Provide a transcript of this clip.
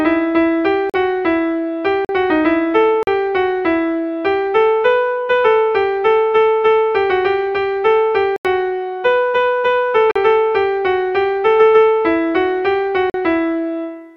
(no speech)